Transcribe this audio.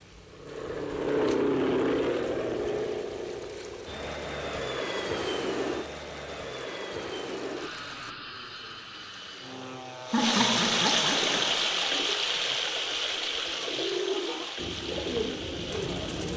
(no speech)